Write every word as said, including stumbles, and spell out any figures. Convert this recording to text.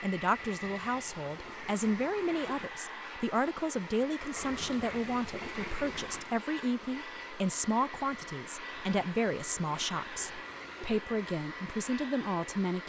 and the doctor's little household, as in very many others, the articles of daily consumption that were wanted were purchased every evening in small quantities and at various small shops. Paper again, and presented them all to Manikin.